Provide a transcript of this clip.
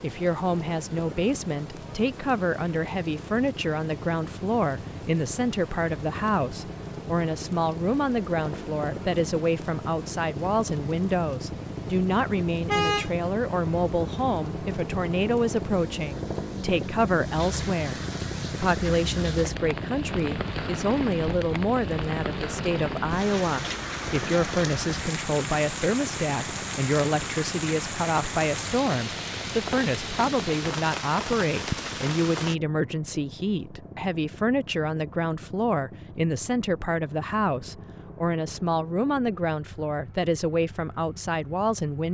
If your home has no basement, take cover under heavy furniture on the ground floor in the center part of the house, or in a small room on the ground floor that is away from outside walls and windows. Do not remain in a trailer or mobile home if a tornado is approaching. Take cover elsewhere. The population of this great country is only a little more than that of the state of Iowa. If your furnace is controlled by a thermostat and your electricity is cut off by a storm, the furnace probably would not operate, and you would need emergency heat. Heavy furniture on the ground floor in the center part of the house, or in a small room on the ground floor that is away from outside walls and windows.